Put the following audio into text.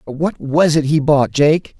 What was it he bought, Jake?